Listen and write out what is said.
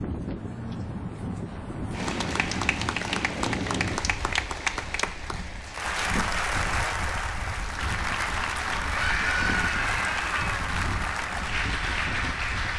(no speech)